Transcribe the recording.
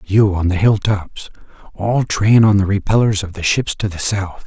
You on the hilltops, all train on the repellers of the ships to the south.